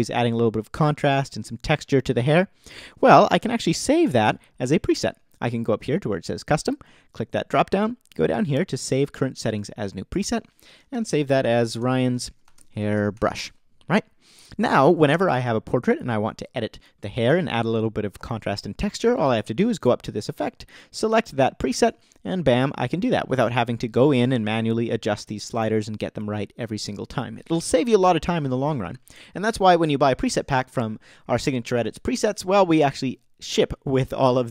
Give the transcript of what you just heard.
is adding a little bit of contrast and some texture to the hair. Well, I can actually save that as a preset. I can go up here to where it says Custom, click that drop down, go down here to Save Current Settings as New Preset, and save that as Ryan's Hair Brush, right? Now, whenever I have a portrait and I want to edit the hair and add a little bit of contrast and texture, all I have to do is go up to this effect, select that preset, and bam, I can do that without having to go in and manually adjust these sliders and get them right every single time. It'll save you a lot of time in the long run. And that's why when you buy a preset pack from our Signature Edits presets, well, we actually ship with all of